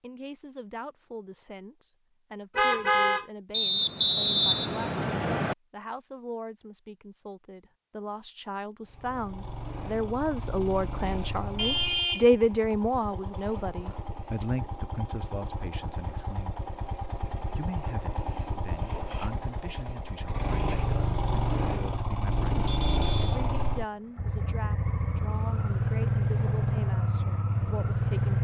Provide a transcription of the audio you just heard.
In cases of doubtful dissent and of peerages in abeyance proclaimed by Blackwood, the House of Lords must be consulted. The lost child was found. There was a Lord Clancharlie. David Dirry Moir was nobody. At length the princess lost patience and exclaimed, "You may have it, then, on condition that you shall find that Helen's Prince of Wales to be my bride." Everything done was a draft drawn on the great invisible paymaster of what was taking